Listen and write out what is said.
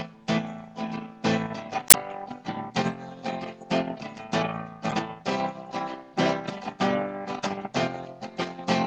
(no speech)